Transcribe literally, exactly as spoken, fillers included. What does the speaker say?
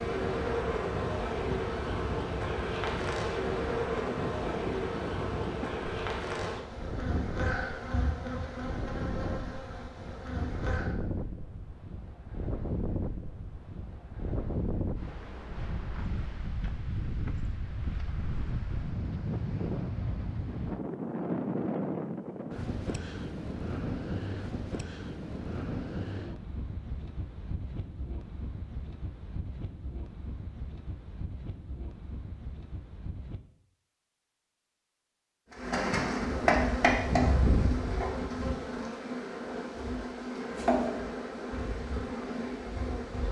(no speech)